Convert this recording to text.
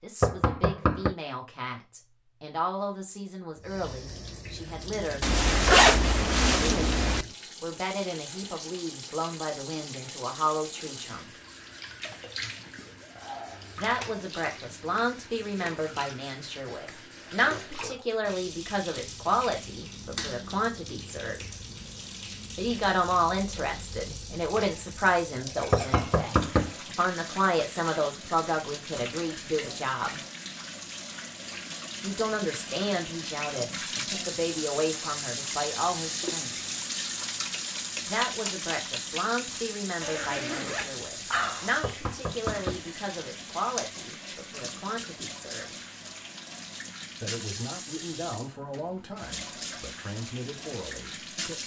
This was a big female cat, and although the season was early, she had litters of young. The villagers were bedded in a heap of leaves blown by the wind into a hollow tree trunk. That was a breakfast long to be remembered by Nan Sherwood, not particularly because of its quality, but for the quantity served. Biddy got 'em all interested, and it wouldn't surprise him if it was anything. If on the quiet some of those plug ugly could agree to do the job. "You don't understand," he shouted, and took the baby away from her despite all his strength. That was a breakfast long to be remembered by Nan Sherwood, not particularly because of its quality, but for the quantity served. That it was not written down for a long time, but transmitted orally.